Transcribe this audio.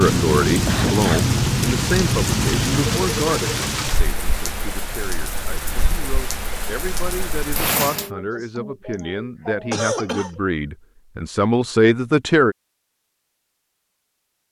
Authority, Cologne, in the same publication before Garden statements as to the terrier type when he wrote, "Everybody that is a fox hunter is of opinion that he hath a good breed, and some will say that the terrier